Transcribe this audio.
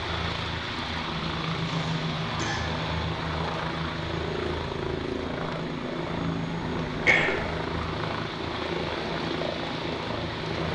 (no speech)